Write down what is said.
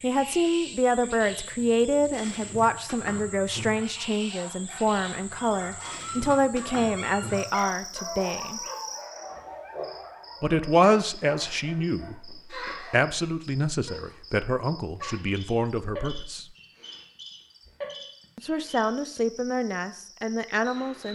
He had seen the other birds created and had watched them undergo strange changes in form and color until they became as they are today. But it was, as she knew, absolutely necessary that her uncle should be informed of her purpose. Birds were sound asleep in their nests, and the animals